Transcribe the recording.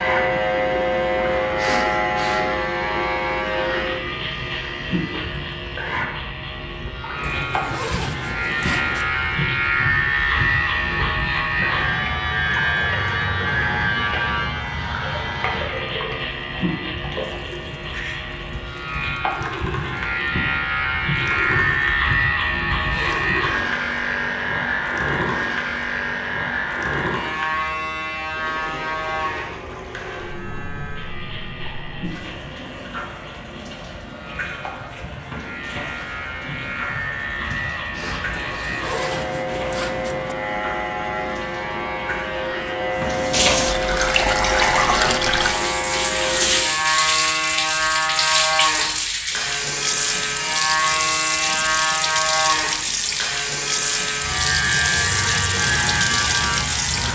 (no speech)